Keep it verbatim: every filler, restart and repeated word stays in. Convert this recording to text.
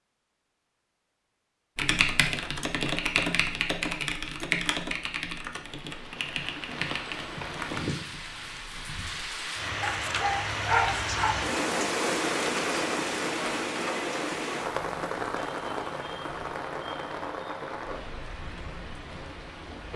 (no speech)